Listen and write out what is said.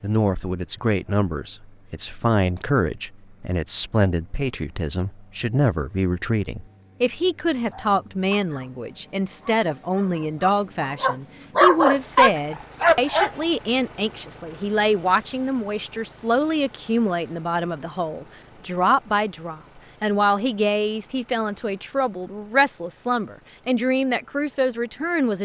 The North, with its great numbers, its fine courage, and its splendid patriotism, should never be retreating. If he could have talked man language instead of only in dog fashion, he would have said, patiently and anxiously he lay watching the moisture slowly accumulate in the bottom of the hole, drop by drop. And while he gazed, he fell into a troubled, restless slumber and dreamed that Crusoe's return was